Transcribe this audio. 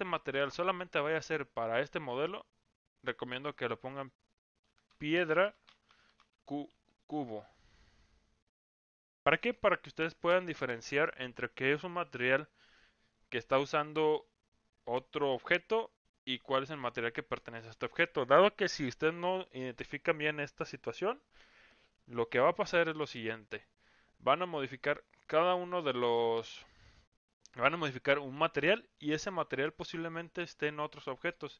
este material solamente vaya a ser para este modelo, recomiendo que lo pongan piedra cubo. ¿Para qué? Para que ustedes puedan diferenciar entre qué es un material que está usando otro objeto y cuál es el material que pertenece a este objeto. Dado que si ustedes no identifican bien esta situación, lo que va a pasar es lo siguiente. Van a modificar cada uno de los... Van a modificar un material y ese material posiblemente esté en otros objetos.